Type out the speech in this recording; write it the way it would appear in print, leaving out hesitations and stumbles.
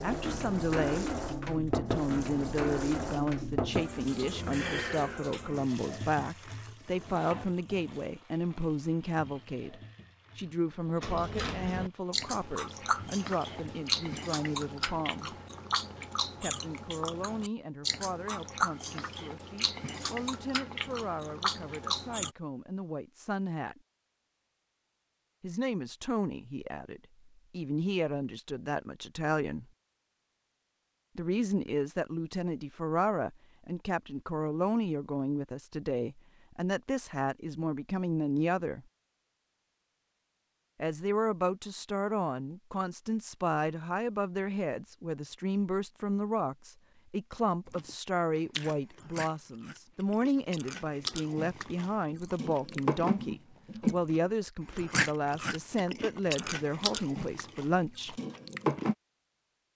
After some delay, owing to Tony's inability to balance the chafing dish on Cristoforo Colombo's back, they filed from the gateway, an imposing cavalcade. She drew from her pocket a handful of coppers and dropped them into his grimy little palm. Captain Corleone and her father helped Constance to her feet, while Lieutenant Ferrara recovered a side comb and the white sun hat. "His name is Tony," he added. Even he had understood that much Italian. "The reason is that Lieutenant di Ferrara and Captain Corleone are going with us today, and that this hat is more becoming than the other." As they were about to start on, Constance spied, high above their heads, where the stream burst from the rocks, a clump of starry white blossoms. The morning ended by his being left behind with a balking donkey, while the others completed the last ascent that led to their halting place for lunch.